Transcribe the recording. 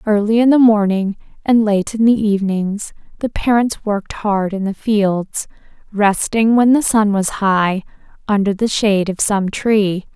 Early in the morning and late in the evenings, the parents worked hard in the fields, resting when the sun was high, under the shade of some tree.